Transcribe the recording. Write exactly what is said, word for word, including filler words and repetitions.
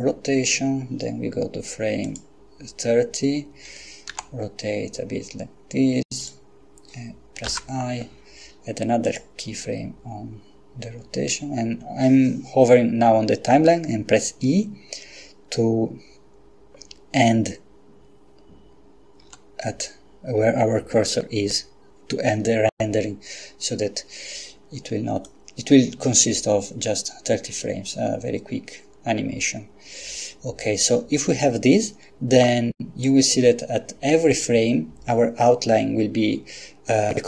rotation, then we go to frame thirty, rotate a bit like this, and press I, add another keyframe on the rotation, and I'm hovering now on the timeline and press E to end at where our cursor is, to end the rendering, so that it will not it will consist of just thirty frames, a very quick animation. Okay, so if we have this, then you will see that at every frame our outline will be uh,